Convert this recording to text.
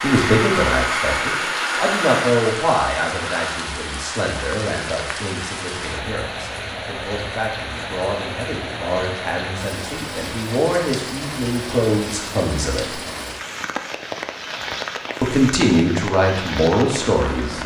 He was bigger than I expected. I did not know why I would imagine him slender and of insignificant appearance. In fact, he was broad and heavy, with large hands and feet, and he wore his evening clothes clumsily. We'll continue to write moral stories